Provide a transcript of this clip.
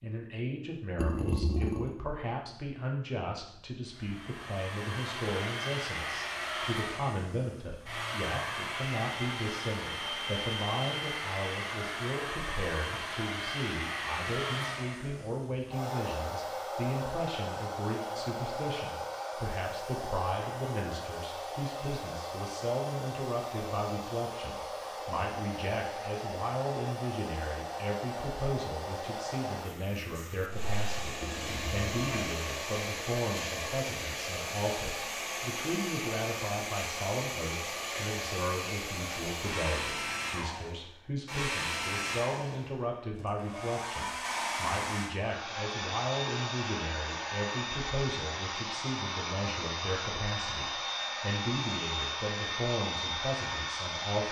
In an age of miracles, it would perhaps be unjust to dispute the claim of the historian's essence to the common benefit. Yet it cannot be dissembled that the mind of Olive was ill prepared to receive, either in sleeping or waking visions, the impression of Greek superstition. Perhaps the pride of the ministers, whose business was seldom interrupted by reflection, might reject as wild and visionary every proposal which exceeded the measure of their capacity, and deviated from the form and precedence of altar. The treaty was ratified by solemn oath and observed with mutual fidelity. Ministers, whose business was seldom interrupted by reflection, might reject as wild and visionary every proposal which exceeded the measure of their capacity, and deviated from the forms and precedents of altar.